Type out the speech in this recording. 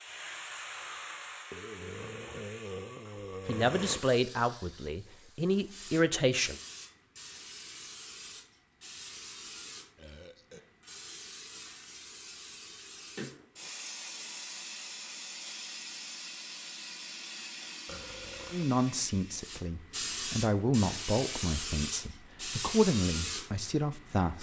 He never displayed outwardly any irritation. Nonsensically, and I will not balk my fancy. Accordingly, I set off thus,